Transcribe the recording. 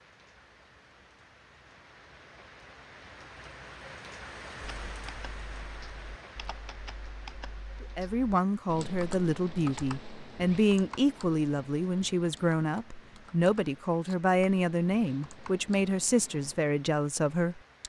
Everyone called her the Little Beauty, and being equally lovely when she was grown up, nobody called her by any other name, which made her sisters very jealous of her.